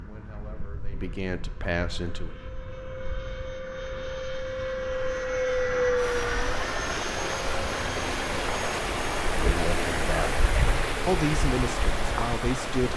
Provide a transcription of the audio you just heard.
when, however, they began to pass into it. All these ministers, while they stood